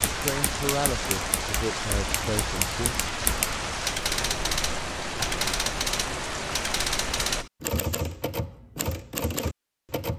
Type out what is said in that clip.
Strange paralysis to which I have spoken to.